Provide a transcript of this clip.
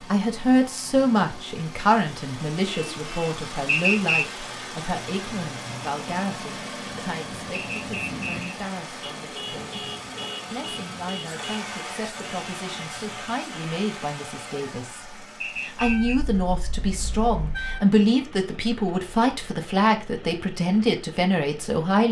I had heard so much in current and malicious report of her low life, of her ignorance and vulgarity, that I expected to see her embarrassed on this point. Less inclined I felt to accept the proposition so kindly made by Mrs. Davis. I knew the North to be strong, and believed that the people would fight for the flag that they pretended to venerate so highly.